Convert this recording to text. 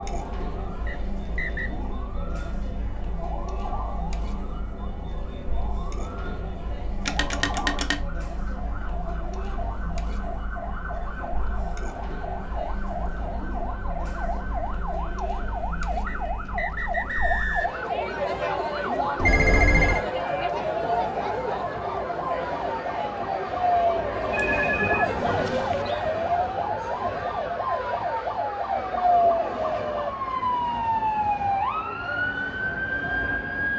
(no speech)